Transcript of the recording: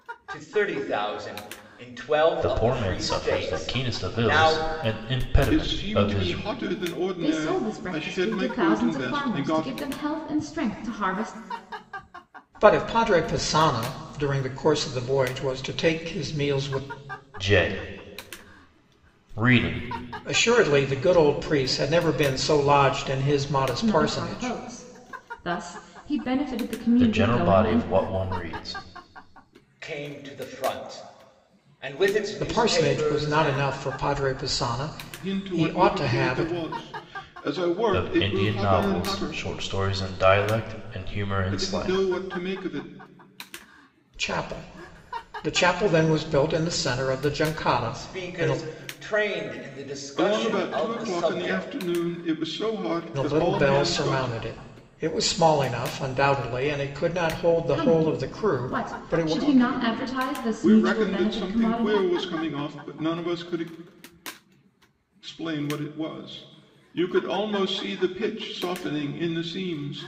to 30,000 in 12 The poor man suffers the keenest of ills, an impediment of his... They sold this breakfast food to thousands of farmers to give them health and strength to harvest. But if Padre Passanha, during the course of the voyage, was to take his meals with... J. Reading. Assuredly, the good old priest had never been so lodged in his modest parsonage. Thus, he benefited the community. The general body of what one reads. Came to the front, and with its the parsonage was not enough for Padre Passanha. He ought to have it. Of Indian novels, short stories in dialect, and humor in slang. Chapel. The chapel then was built in the center of the Jangada. Speakers trained in the discussion of the subject. In the afternoon, it was so hot. And a little bell surmounted it. It was small enough, undoubtedly, and it could not hold the whole of the crew. What? But it should he not advertise this? We reckoned that something queer was coming off, but none of us could explain what it was. You could almost see the pitch softening in the seams.